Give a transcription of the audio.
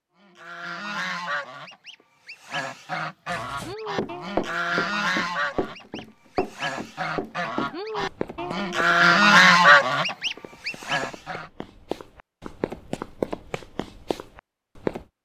(no speech)